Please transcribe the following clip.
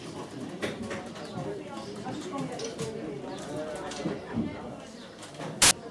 (no speech)